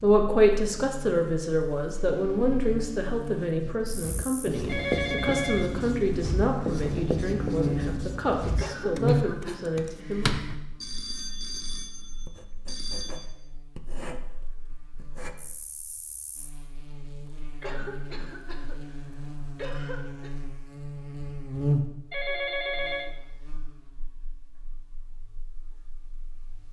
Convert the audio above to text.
But what quite disgusted our visitor was that when one drinks the health of any person in company, the custom of the country does not permit you to drink more than half the cup, filled up and presented to him.